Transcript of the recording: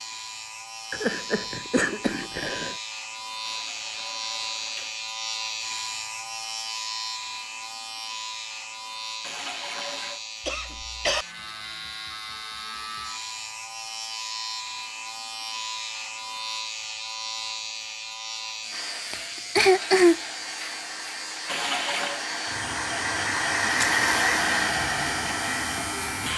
(no speech)